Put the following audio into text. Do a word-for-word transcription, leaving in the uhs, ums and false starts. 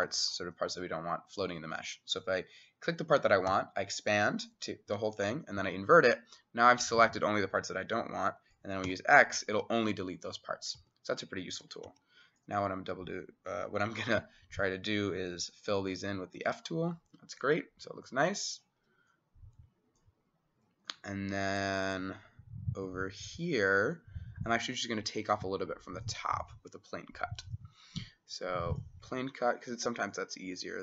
parts, sort of parts that we don't want floating in the mesh. So if I click the part that I want, I expand to the whole thing, and then I invert it. Now I've selected only the parts that I don't want, and then when we use X, it'll only delete those parts. So that's a pretty useful tool. Now what I'm double do, uh, what I'm gonna try to do is fill these in with the F tool. That's great. So it looks nice. And then over here, I'm actually just going to take off a little bit from the top with a plane cut. So plane cut, because sometimes that's easier